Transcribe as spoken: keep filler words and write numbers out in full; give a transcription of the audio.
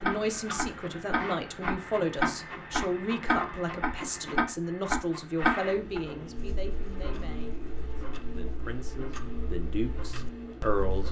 The noisome secret of that night when you followed us shall reek up like a pestilence in the nostrils of your fellow beings, be they whom they may. The princes, the dukes, earls,